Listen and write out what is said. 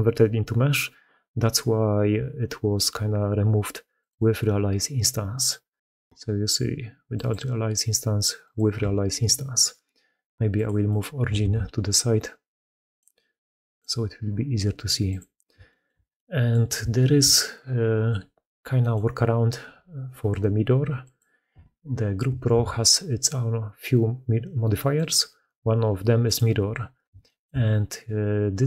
converted into mesh. That's why it was kind of removed with realize instance. So you see, without realize instance, with realize instance. Maybe I will move origin to the side, so it will be easier to see. And there is kind of workaround for the mirror. The Group Pro has its own few modifiers. One of them is mirror, and this